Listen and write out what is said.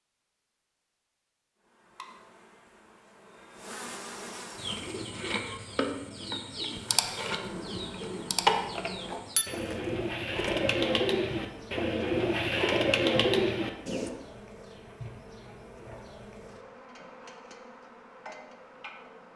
(no speech)